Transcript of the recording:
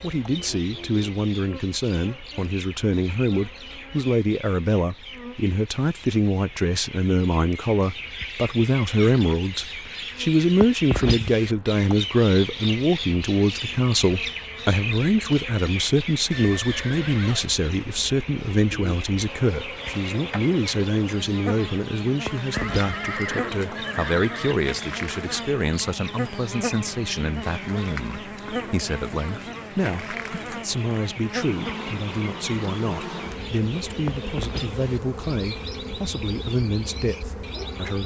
What he did see, to his wonder and concern, on his returning homeward, was Lady Arabella, in her tight-fitting white dress and ermine collar, but without her emeralds. She was emerging from the gate of Diana's Grove and walking towards the castle. I have arranged with Adam certain signals which may be necessary if certain eventualities occur. She is not nearly so dangerous in the open as when she has the dark to protect her. How very curious that you should experience such an unpleasant sensation in that room, he said at length. Now, if that surmise be true, and I do not see why not, there must be a deposit of valuable clay, possibly of immense depth.